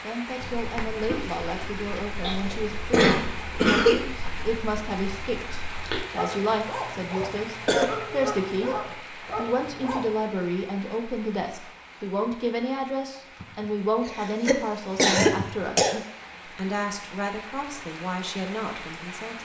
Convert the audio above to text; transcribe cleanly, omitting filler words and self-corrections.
Then Petronil and Layla left the door open when she was afraid. "Maybe it must have escaped." "As you like," said Eustace. "Here's the key." He went into the library and opened the desk. "We won't give any address, and we won't have any parcels sent after us." And asked rather crossly why she had not been consulted.